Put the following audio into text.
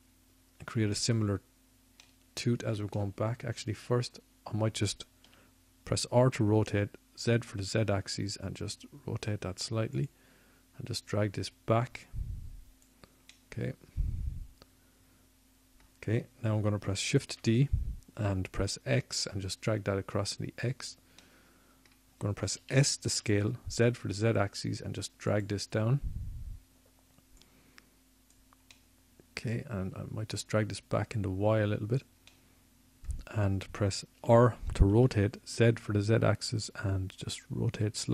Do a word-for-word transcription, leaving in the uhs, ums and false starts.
create a similar toot as we're going back. Actually, first I might just press R to rotate, Z for the Z axis, and just rotate that slightly and just drag this back. Okay. Okay, now I'm going to press Shift D and press X and just drag that across in the X. I'm going to press S to scale, Z for the Z axis, and just drag this down. Okay, and I might just drag this back in the Y a little bit. And press R to rotate, Z for the Z axis, and just rotate slightly.